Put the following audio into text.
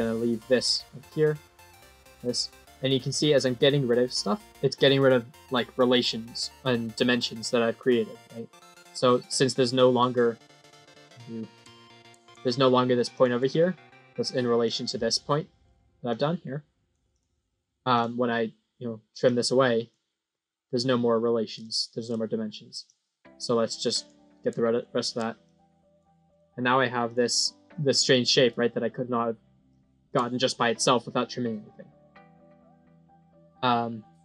gonna leave this here, this, and you can see as I'm getting rid of stuff, it's getting rid of like relations and dimensions that I've created, right? So since there's no longer this point over here that's in relation to this point that I've done here, when I trim this away, there's no more relations, there's no more dimensions. So let's just get the rest of that. And now I have this strange shape, right, that I could not have gotten just by itself without trimming anything.